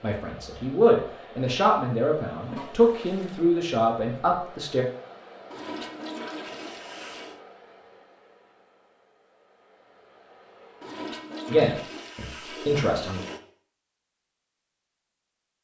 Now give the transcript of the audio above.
My friend said he would, and the shopman thereupon took him through the shop and up the stairs. Again, interesting.